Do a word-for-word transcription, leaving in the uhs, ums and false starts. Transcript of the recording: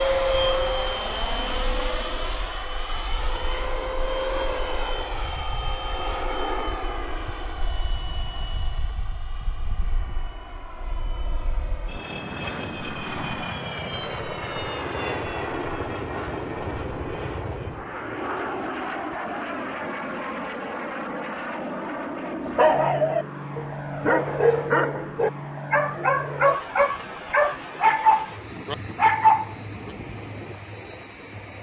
(no speech)